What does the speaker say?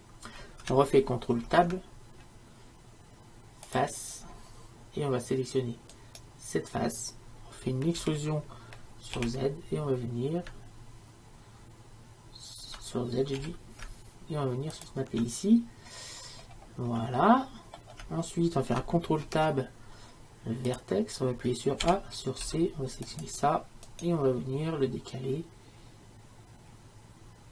On refait CTRL Tab, face, et on va sélectionner cette face. On fait une extrusion sur Z et on va venir sur Z, j'ai dit, et on va venir sur ce mappé ici. Voilà. Ensuite, on va faire CTRL Tab, vertex, on va appuyer sur A, sur C, on va sélectionner ça et on va venir le décaler